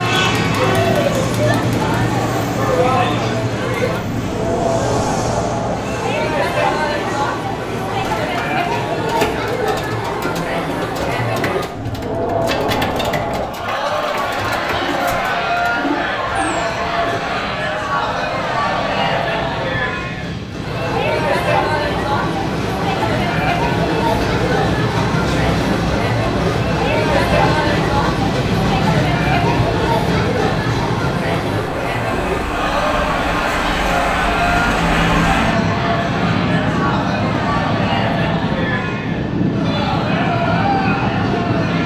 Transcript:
(no speech)